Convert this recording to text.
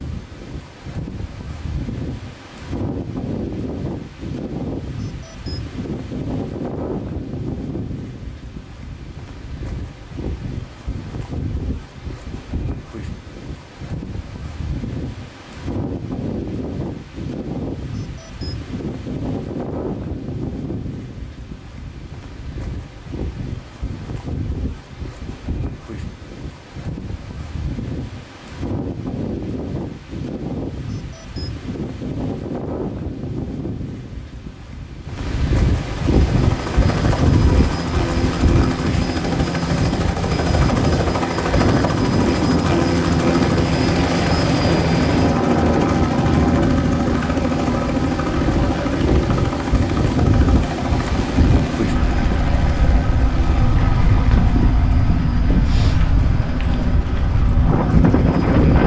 (no speech)